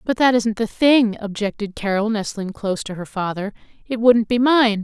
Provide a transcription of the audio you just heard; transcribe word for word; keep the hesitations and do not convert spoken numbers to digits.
"But that isn't the thing," objected Carol, nestling close to her father. "It wouldn't be mine.